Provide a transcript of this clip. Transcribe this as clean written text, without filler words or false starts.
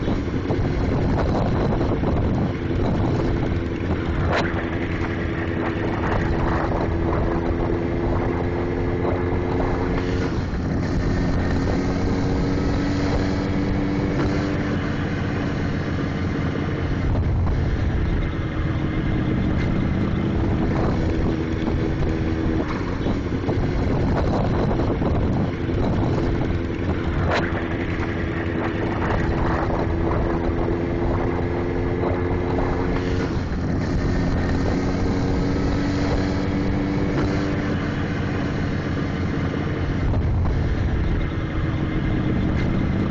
(no speech)